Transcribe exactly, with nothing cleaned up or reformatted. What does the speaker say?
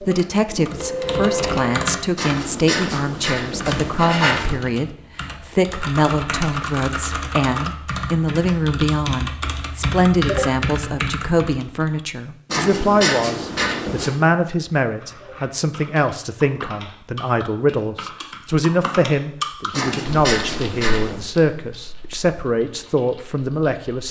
The detective's first glance took in stately armchairs of the Cromwell period, thick, mellow-toned rugs, and, in the living room beyond, splendid examples of Jacobean furniture. His reply was that a man of his merit had something else to think on than idle riddles. It was enough for him that he would acknowledge the hero of the circus, which separates thought from the molecular